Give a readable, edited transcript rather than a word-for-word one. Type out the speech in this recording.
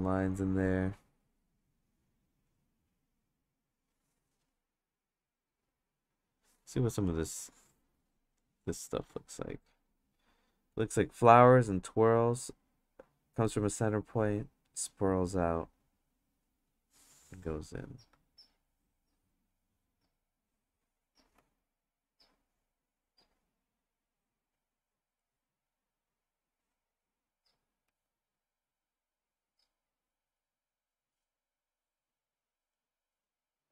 lines in there. See what some of this stuff looks like. Looks like flowers and twirls. Comes from a center point, spirals out, and goes in.